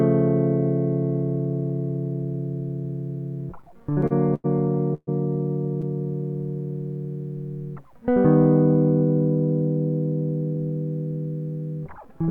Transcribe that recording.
(no speech)